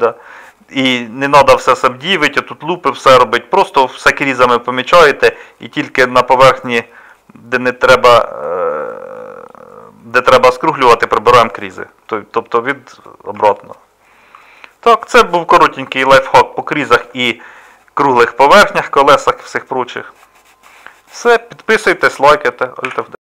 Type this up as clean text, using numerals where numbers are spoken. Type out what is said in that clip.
Да? І не треба все сабдівити, а тут лупи все робити. Просто все крізами помічаєте і тільки на поверхні, де треба скруглювати, прибираємо крізи. Тобто від обратно. Так, це був коротенький лайфхак по крізах і круглих поверхнях, колесах і всіх прочих. Все, підписуйтесь, лайкайте.